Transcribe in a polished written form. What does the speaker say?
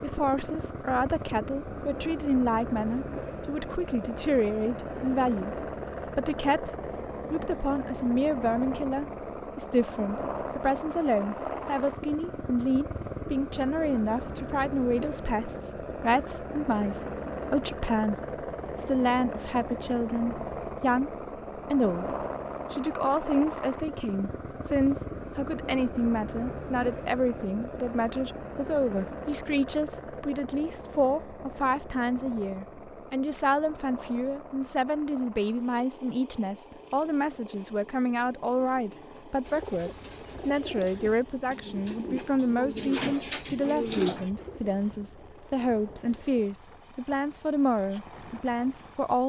If horses or other cattle were treated in like manner, they would quickly deteriorate in value. But the cat, looked upon as a mere vermin killer, is different; her presence alone, however skinny and lean, being generally enough to frighten away those pests, rats and mice. Oh, Japan is the land of happy children, young and old. She took all things as they came, since how could anything matter now that everything that mattered was over? These creatures breed at least 4 or 5 times a year, and you seldom find fewer than 7 little baby mice in each nest. All the messages were coming out all right, but backwards. Naturally the reproduction would be from the most recent to the less recent confidences, the hopes and fears, the plans for the morrow, the plans for all